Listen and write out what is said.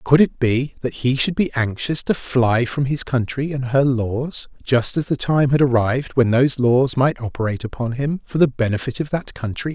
Could it be that he should be anxious to fly from his country and her laws, just as the time had arrived when those laws might operate upon him for the benefit of that country